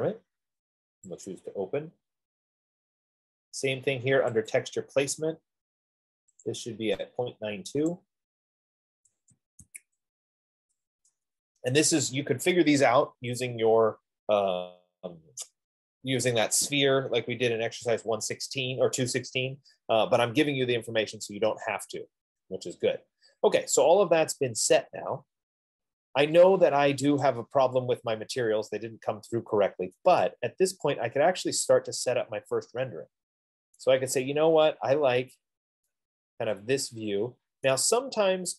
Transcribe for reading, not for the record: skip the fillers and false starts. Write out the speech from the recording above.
right? We'll choose to open. Same thing here under texture placement. This should be at 0.92. And this is, you could figure these out using your, using that sphere like we did in exercise 116 or 216, but I'm giving you the information so you don't have to, which is good. Okay, so all of that's been set now. I know that I do have a problem with my materials. They didn't come through correctly, but at this point I could actually start to set up my first rendering. So I could say, you know what, I like kind of this view. Now, sometimes